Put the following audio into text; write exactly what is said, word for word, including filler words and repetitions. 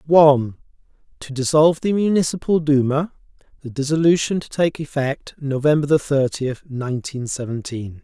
one. To dissolve the Municipal Duma, the dissolution to take effect November the thirtieth, nineteen seventeen.